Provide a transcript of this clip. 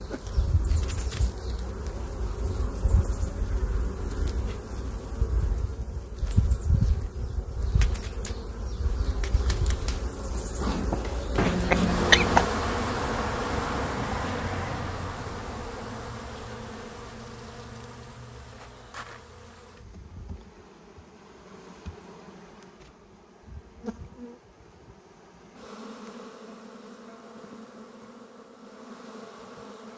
(no speech)